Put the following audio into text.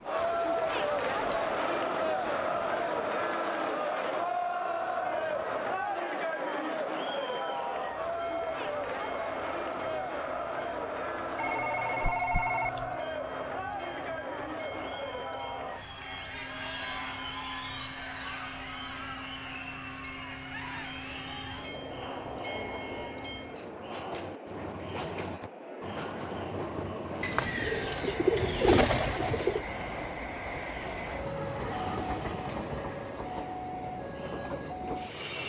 (no speech)